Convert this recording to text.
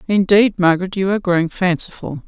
Indeed, Margaret, you are growing fanciful.